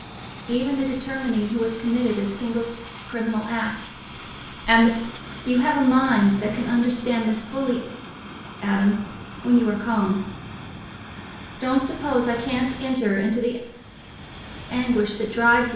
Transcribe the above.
even the determining who has committed a single criminal act. And you have a mind that can understand this fully, Adam, when you are calm. Don't suppose I can't enter into the anguish that drives